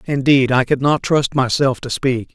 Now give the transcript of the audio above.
Indeed, I could not trust myself to speak.